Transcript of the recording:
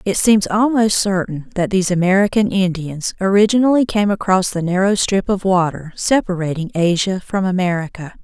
It seems almost certain that these American Indians originally came across the narrow strip of water separating Asia from America.